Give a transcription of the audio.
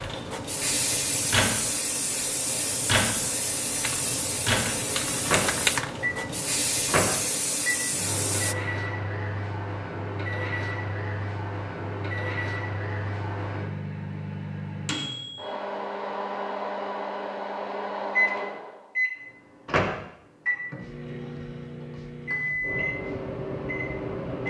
(no speech)